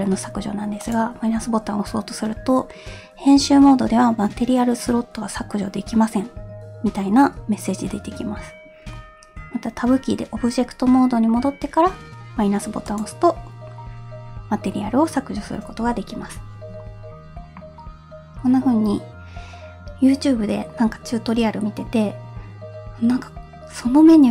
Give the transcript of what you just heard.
の削除なんですが、マイナスボタンを押そうとすると、編集モードではマテリアルスロットは削除できません。みたいなメッセージ出てきます。またタブキーでオブジェクトモードに戻ってからマイナスボタンを押すとマテリアルを削除することができます。こんな風に YouTube でなんかチュートリアル見てて、なんかそのメニュー